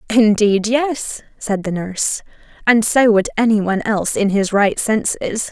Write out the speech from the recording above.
"Indeed, yes," said the nurse, "and so would anyone else in his right senses.